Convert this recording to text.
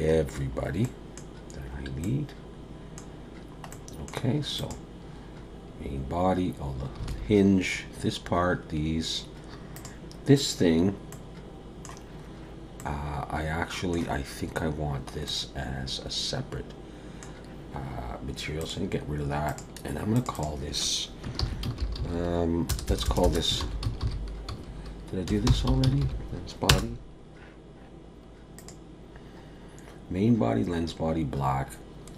everybody that I need. Okay, so main body, all the hinge, this part, this thing. I think I want this as a separate material, so I'm gonna get rid of that, and I'm gonna call this. Let's call this. Did I do this already? Lens body. Main body, lens body, black.